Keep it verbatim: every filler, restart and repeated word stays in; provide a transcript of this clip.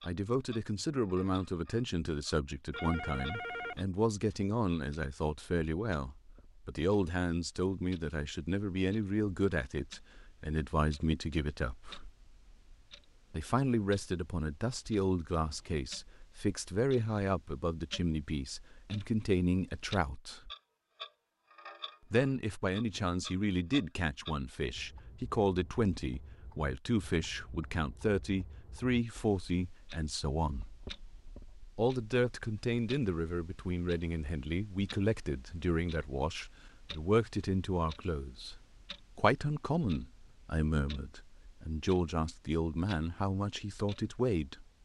I devoted a considerable amount of attention to the subject at one time, and was getting on, as I thought, fairly well. But the old hands told me that I should never be any real good at it, and advised me to give it up. They finally rested upon a dusty old glass case, fixed very high up above the chimney-piece, and containing a trout. Then, if by any chance he really did catch one fish, he called it twenty, while two fish would count thirty, three, forty, and so on. All the dirt contained in the river between Reading and Henley we collected during that wash and worked it into our clothes. "Quite uncommon," I murmured, and George asked the old man how much he thought it weighed.